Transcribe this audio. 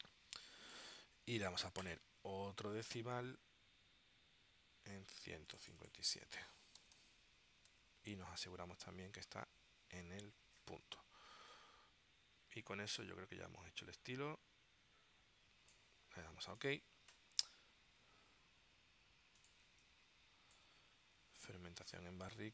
Y le vamos a poner otro decimal en 157. Y nos aseguramos también que está en el punto. Y con eso yo creo que ya hemos hecho el estilo. Le damos a OK. Fermentación en barrica.